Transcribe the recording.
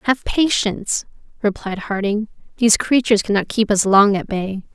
"Have patience," replied Harding. "These creatures cannot keep us long at bay.